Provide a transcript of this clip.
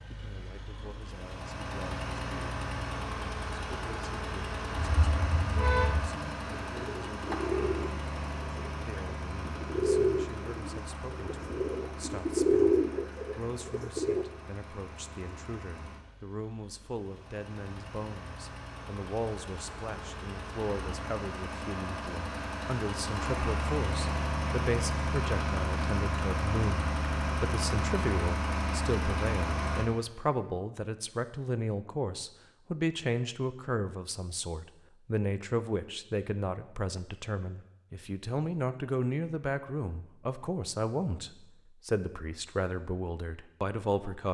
Like before his eyes, he as soon as she heard himself spoken to, stopped spinning, rose from her seat, and approached the intruder. The room was full of dead men's bones, and the walls were splashed, and the floor was covered with human blood. Under the centrifugal force, the base of the projectile tended toward the moon, but the centrifugal still prevailed, and it was probable that its rectilineal course would be changed to a curve of some sort, the nature of which they could not at present determine. "If you tell me not to go near the back room, of course I won't," said the priest, rather bewildered. "Why of all precautions